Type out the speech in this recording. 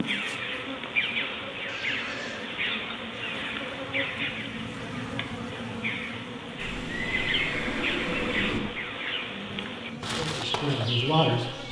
These waters.